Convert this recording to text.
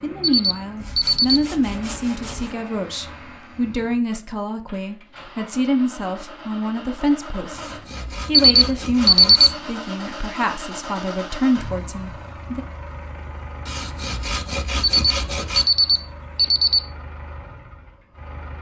In the meanwhile, none of the men seemed to see Gavroche, who during this colloquy had seated himself on one of the fence posts. He waited a few moments, thinking that perhaps his father would turn towards him.